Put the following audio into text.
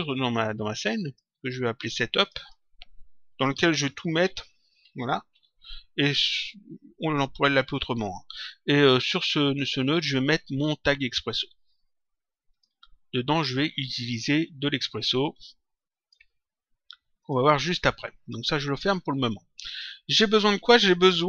dans ma scène, que je vais appeler setup, dans lequel je vais tout mettre, voilà, et on pourrait l'appeler autrement. Et sur ce node, je vais mettre mon tag Expresso. Dedans, je vais utiliser de l'Expresso, qu'on va voir juste après. Donc ça, je le ferme pour le moment. J'ai besoin de quoi? J'ai besoin